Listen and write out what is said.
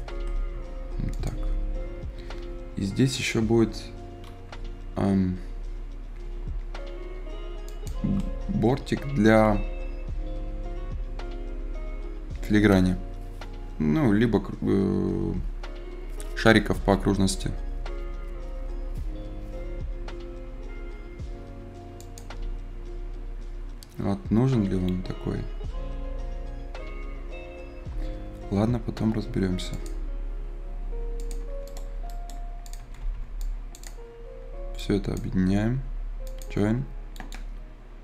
Вот так. И здесь еще будет бортик для филиграни. Ну, либо шариков по окружности. Вот, нужен ли он такой? Ладно, потом разберемся. Все это объединяем. Join.